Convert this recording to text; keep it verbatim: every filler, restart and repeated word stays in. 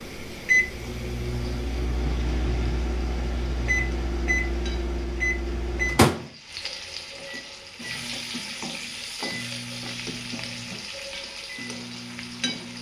(no speech)